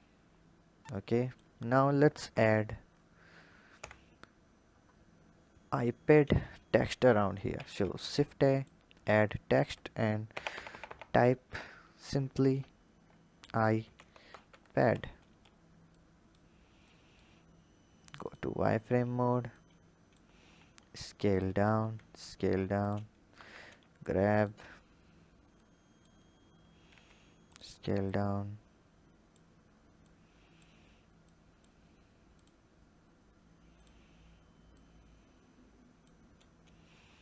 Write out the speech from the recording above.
Okay, now let's add iPad text around here. So Shift A, add text and type simply iPad. Go to wireframe mode, scale down, grab, scale down,